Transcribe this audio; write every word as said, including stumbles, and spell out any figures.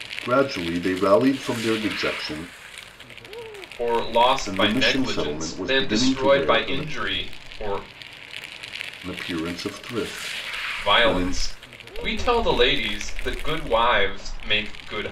Gradually, they rallied from their dejection, or loss by negligence, then destroyed by injury, or an appearance of thrift, violence. We tell the ladies that good wives make good